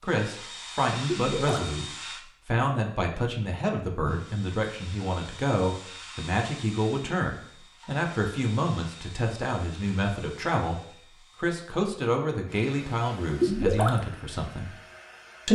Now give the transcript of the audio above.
Chris, frightened but resolute, found that by touching the head of the bird in the direction he wanted to go, the magic eagle would turn, and after a few moments to test out his new method of travel, Chris coasted over the gaily tiled roofs as he hunted for something.